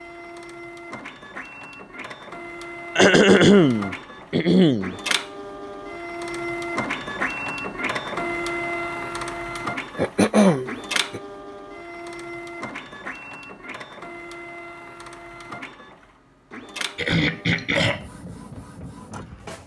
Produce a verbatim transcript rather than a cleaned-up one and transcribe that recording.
(no speech)